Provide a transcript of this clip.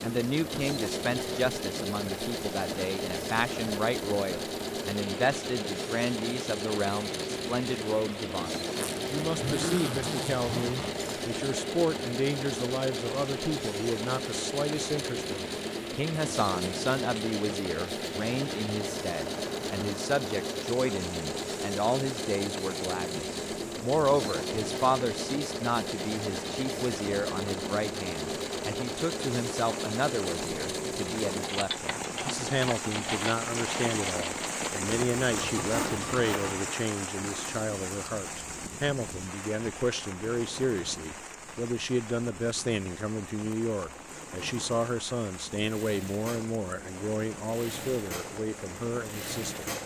And the new king dispensed justice among the people that day in a fashion right royal, and invested the grandees of the realm with splendid robes of honor. You must perceive, Mr. Calhoun, that your sport endangers the lives of other people who have not the slightest interest in it. King Hassan, son of the Wazir, reigned in his stead, and his subjects joyed in him, and all his days were gladness. Moreover, his father ceased not to be his chief Wazir on his right hand, and he took to himself another Wazir to be at his left hand. Mrs. Hamilton could not understand it all, and many a night she wept and prayed over the change in this child of her heart. Hamilton began to question very seriously whether she had done the best thing in coming to New York, as she saw her son staying away more and more and growing always further away from her and his sister.